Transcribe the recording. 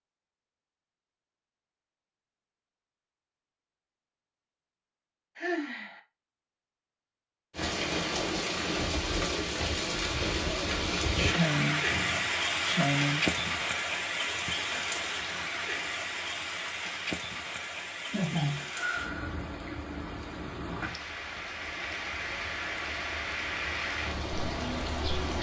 Shining.